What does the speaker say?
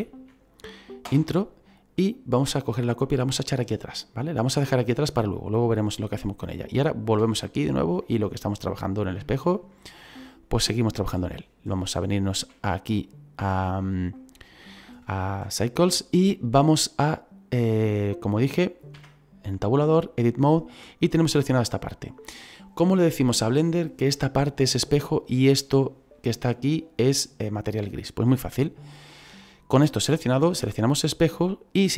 intro, y vamos a coger la copia y la vamos a echar aquí atrás, ¿vale? La vamos a dejar aquí atrás para luego veremos lo que hacemos con ella. Y ahora volvemos aquí de nuevo y lo que estamos trabajando en el espejo, pues seguimos trabajando en él. Vamos a venirnos aquí a Cycles y vamos a, como dije, en tabulador, Edit Mode, y tenemos seleccionada esta parte. ¿Cómo le decimos a Blender que esta parte es espejo y esto que está aquí es material gris? Pues muy fácil. Con esto seleccionado, seleccionamos espejo y